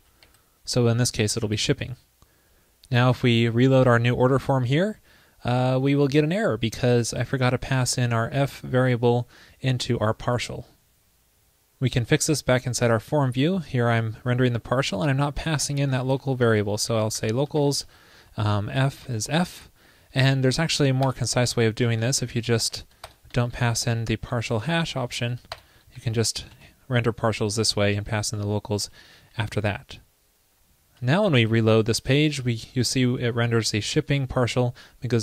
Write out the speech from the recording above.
So in this case, it'll be shipping. Now if we reload our new order form here, we will get an error because I forgot to pass in our f variable into our partial. We can fix this back inside our form view. Here I'm rendering the partial and I'm not passing in that local variable. So I'll say locals f is f, and there's actually a more concise way of doing this. If you just don't pass in the partial hash option, you can just render partials this way and pass in the locals after that. Now when we reload this page, you see it renders the shipping partial because